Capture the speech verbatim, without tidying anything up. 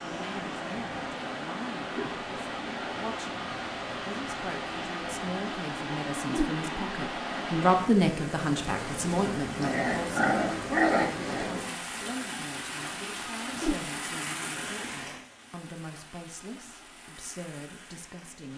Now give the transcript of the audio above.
Small case of medicines from his pocket and rubbed the neck of the hunchback with some ointment made of on the most baseless, absurd, disgusting